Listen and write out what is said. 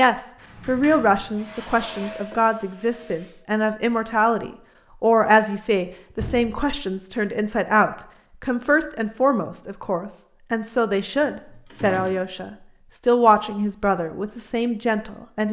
Yes, for real Russians, the questions of God's existence and of immortality, or, as you say, the same questions turned inside out, come first and foremost, of course, and so they should, said Alyosha, still watching his brother with the same gentle and